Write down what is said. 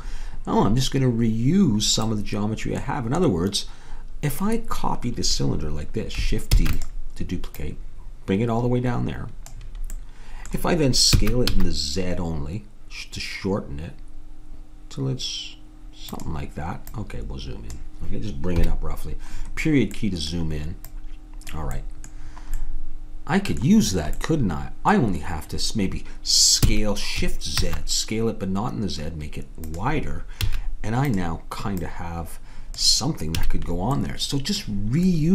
No, I'm just going to reuse some of the geometry I have. In other words, if I copy the cylinder like this, Shift D to duplicate, bring it all the way down there. If I then scale it in the Z only to shorten it till it's something like that. Okay, we'll zoom in. Okay, just bring it up roughly. Period key to zoom in. All right. I could use that, couldn't I? I only have to maybe scale Shift Z, scale it but not in the Z, make it wider, and I now kind of have something that could go on there. So just reuse